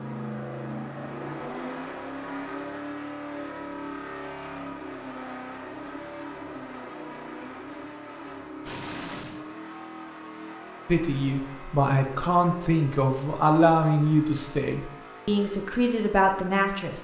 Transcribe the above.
Pity you, but I can't think of allowing you to stay. Being secreted about the mattress.